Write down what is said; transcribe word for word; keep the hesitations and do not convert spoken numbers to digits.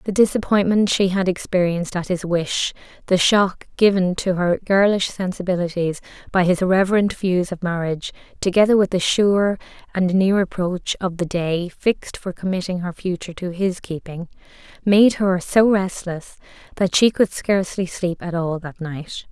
The disappointment she had experienced at his wish, the shock given to her girlish sensibilities by his irreverent views of marriage, together with the sure and near approach of the day fixed for committing her future to his keeping, made her so restless that she could scarcely sleep at all that night.